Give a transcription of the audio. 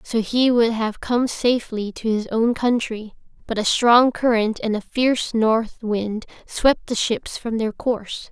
so he would have come safely to his own country. But a strong current and a fierce north wind swept the ships from their course.